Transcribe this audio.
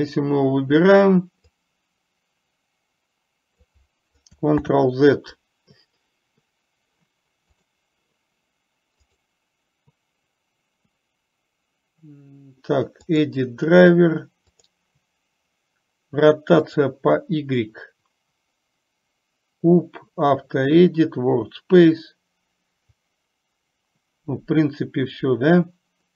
Если мы его выбираем, Ctrl-Z. Так, Edit Driver. Ротация по Y. Up, Auto-Edit, Workspace. Ну, в принципе, все, да?